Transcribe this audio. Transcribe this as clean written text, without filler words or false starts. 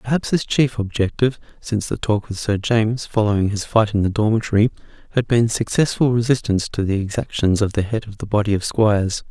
Perhaps his chief objective, since the talk with Sir James following his fight in the dormitory, had been successful resistance to the exactions of the head of the body of squires.